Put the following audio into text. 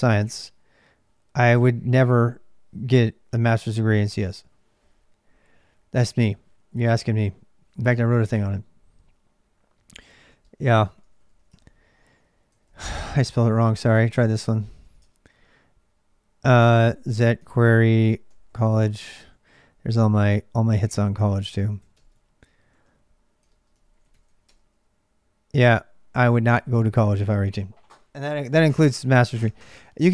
science, I would never get a master's degree in CS. That's me. You're asking me. In fact, I wrote a thing on it. Yeah. I spelled it wrong. Sorry. Try this one. zQuery college. There's all my hits on college too. Yeah, I would not go to college if I were 18. And that includes master's degree.